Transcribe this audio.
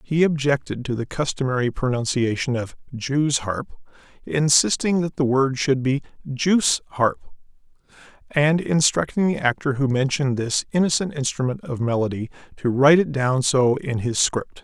He objected to the customary pronunciation of Jew's harp, insisting that the word should be juice harp, and instructing the actor who mentioned this innocent instrument of melody to write it down so in his script.